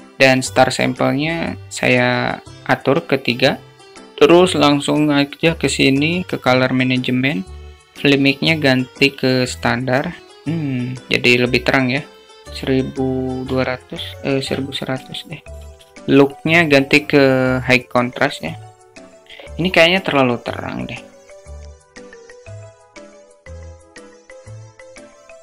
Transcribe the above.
dan start sampelnya saya atur ke 3. Terus langsung aja ke sini ke color management, flimmic-nya ganti ke standar. Jadi lebih terang ya. 1100 deh. Look-nya ganti ke high contrast ya. Ini kayaknya terlalu terang deh.